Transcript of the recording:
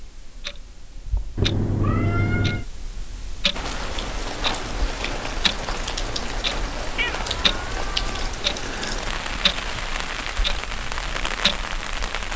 (no speech)